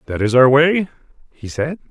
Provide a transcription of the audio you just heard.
"That is our way," he said.